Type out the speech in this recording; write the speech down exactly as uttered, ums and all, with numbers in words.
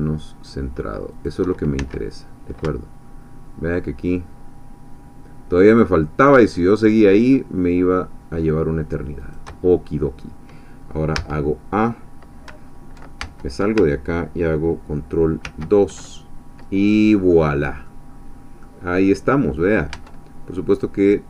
menos centrado. Eso es lo que me interesa, ¿de acuerdo? Vea que aquí todavía me faltaba y si yo seguía ahí me iba a llevar una eternidad. Okidoki. Ahora hago A, me salgo de acá y hago control dos y voilà. Ahí estamos, vea. Por supuesto que